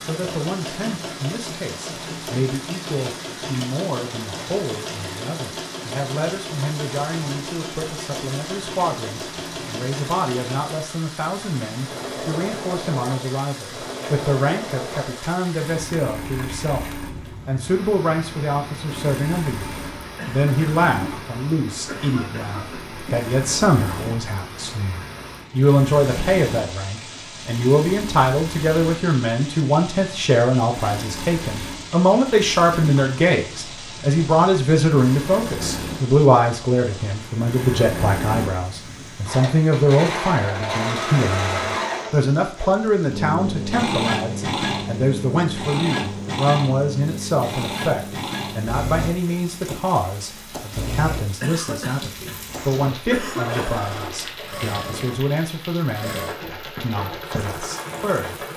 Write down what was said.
so that the 1/10 in this case may be equal to more than the whole in the other. We have letters from him desiring me to equip a supplementary squadron and raise a body of not less than 1,000 men to reinforce him on his arrival, with the rank of Capitaine de Vaisseau to yourself, and suitable ranks for the officers serving under you. Then he laughed, a loose, idiot laugh, that yet somehow was half a sneer. You will enjoy the pay of that rank, and you will be entitled, together with your men, to 1/10 share in all prizes taken. A moment they sharpened in their gaze, as he brought his visitor into focus. The blue eyes glared at him from under the jet-black eyebrows, and something of their old fire began to kindle in them. There's enough plunder in the town to tempt the lads, and there's the wench for you. Rum was in itself an effect, and not by any means the cause of the captain's listless apathy. For 1/5 of the prizes, the officers would answer for their men, not for this. Third,